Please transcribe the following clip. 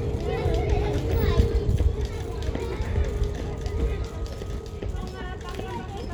(no speech)